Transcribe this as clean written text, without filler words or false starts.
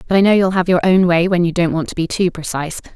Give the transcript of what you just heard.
But I know you'll have your own way when you don't want to be too precise.